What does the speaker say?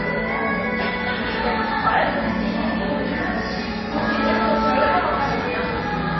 (no speech)